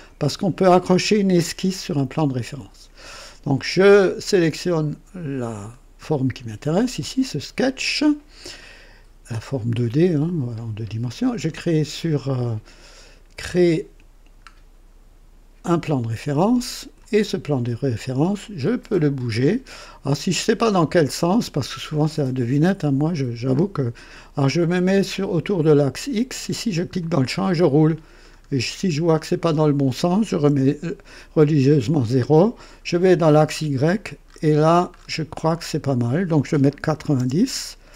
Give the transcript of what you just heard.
parce qu'on peut accrocher une esquisse sur un plan de référence. Donc je sélectionne la forme qui m'intéresse, ici, ce sketch, la forme 2D, hein, voilà, en 2 dimensions. Je crée créer un plan de référence, et ce plan de référence, je peux le bouger. Alors si je ne sais pas dans quel sens, parce que souvent c'est la devinette, hein, moi j'avoue que... Alors je me mets autour de l'axe X, ici je clique dans le champ et je roule. Et si je vois que ce n'est pas dans le bon sens, je remets religieusement 0. Je vais dans l'axe Y, et là je crois que c'est pas mal, donc je vais mettre 90.